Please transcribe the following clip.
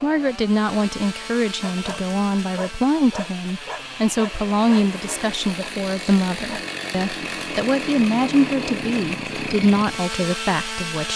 Margaret did not want to encourage him to go on by replying to him, and so prolonging the discussion before the mother, that what he imagined her to be did not alter the fact of what